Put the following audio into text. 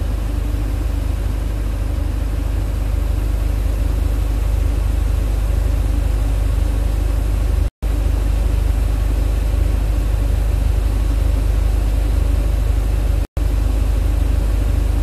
(no speech)